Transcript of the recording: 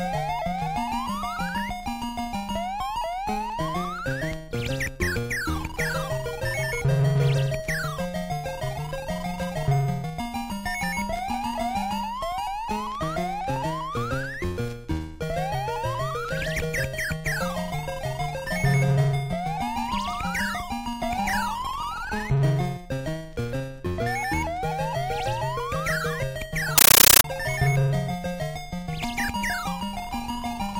(no speech)